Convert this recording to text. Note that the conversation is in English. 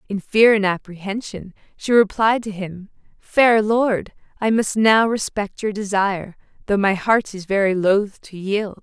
In fear and apprehension, she replied to him, "Fair lord, I must now respect your desire, though my heart is very loath to yield."